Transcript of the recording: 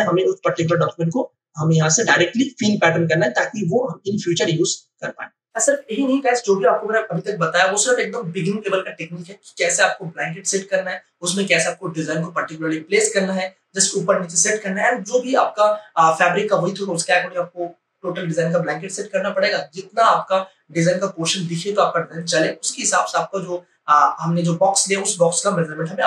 हमें उस particular document को हमें यहाँ से डायरेक्टली फिल पैटर्न करना है ताकि वो हम इन फ्यूचर यूज कर पाए। सिर्फ यही नहीं गाइस, जो भी आपको मैंने अभी तक बताया वो सिर्फ एकदम बिगिनिंग लेवल का टेक्निक है कि कैसे आपको ब्लैंकेट सेट करना है, उसमें कैसे आपको डिजाइन को पर्टिकुलरली प्लेस करना है, जस्ट ऊपर नीचे सेट करना है, एंड जो भी आपका फैब्रिक का वेट होगा उसके अकॉर्डिंग आपको टोटल डिजाइन का ब्लैंकेट सेट करना पड़ेगा। जितना आपका डिजाइन का पोर्शन दिखे तो आपका डिजाइन चले, उसके हिसाब से आपका जो हमने जो बॉक्स लिया उस बॉक्स का मेजरमेंट हमें